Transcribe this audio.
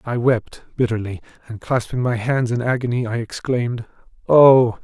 I wept bitterly, and clasping my hands in agony, I exclaimed, "Oh,